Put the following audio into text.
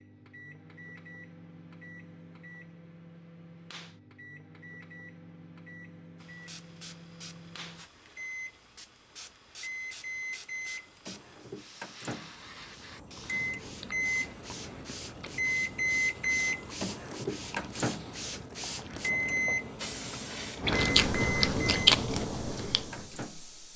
(no speech)